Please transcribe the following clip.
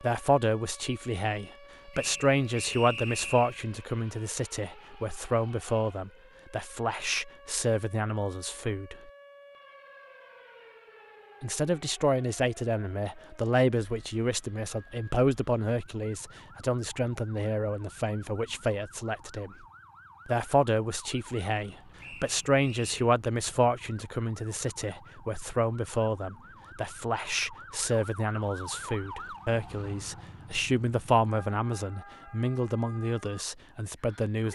Their fodder was chiefly hay, but strangers who had the misfortune to come into the city were thrown before them, their flesh serving the animals as food. Instead of destroying his hated enemy, the labours which Eurystheus had imposed upon Hercules had only strengthened the hero and the fame for which fate had selected him. Their fodder was chiefly hay, but strangers who had the misfortune to come into the city were thrown before them, their flesh serving the animals as food. Hercules, assuming the form of an Amazon, mingled among the others and spread the news